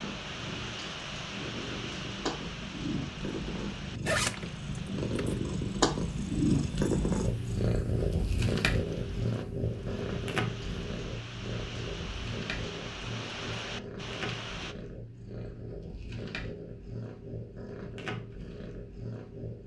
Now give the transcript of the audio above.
(no speech)